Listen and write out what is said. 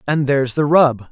And there's the rub.